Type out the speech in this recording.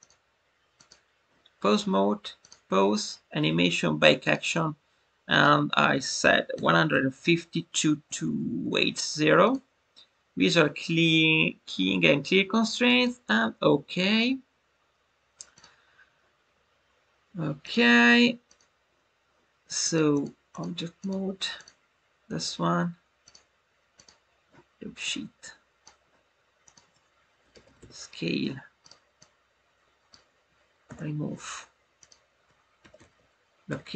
Pose mode, pose, animation bake action, and I set 152 to 80. Visual keying and clear constraints, and OK. OK. So object mode, this one, loop sheet, scale, remove, location.